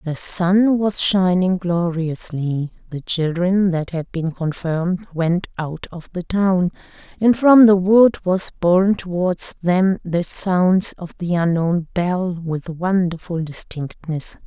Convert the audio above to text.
The sun was shining gloriously. The children that had been confirmed went out of the town, and from the wood was borne towards them the sounds of the unknown bell with wonderful distinctness.